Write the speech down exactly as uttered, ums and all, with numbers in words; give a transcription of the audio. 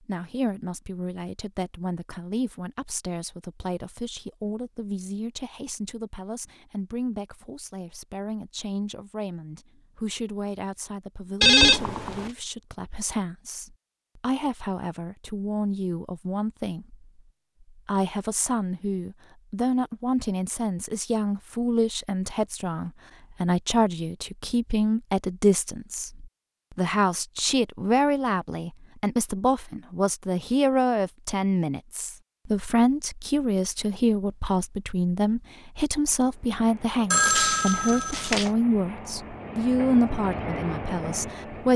Now here it must be related that when the Caliph went upstairs with a plate of fish, he ordered the vizier to hasten to the palace and bring back four slaves bearing a change of raiment, who should wait outside the pavilion until the Caliph should clap his hands. I have, however, to warn you of one thing. I have a son who, though not wanting in sense, is young, foolish, and headstrong, and I charge you to keep him at a distance." The house cheered very loudly, and Mister Boffin was the hero of ten minutes. The friend, curious to hear what passed between them, hid himself behind the hangings and heard the following words: "You an apartment in my palace, where